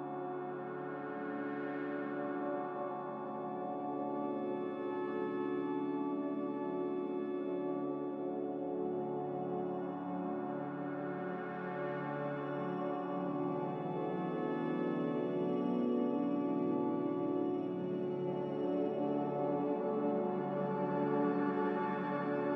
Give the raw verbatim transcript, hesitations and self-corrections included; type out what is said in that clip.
(no speech)